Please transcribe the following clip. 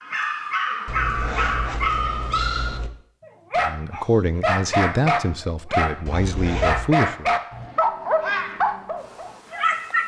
according as he adapts himself to it wisely or foolishly.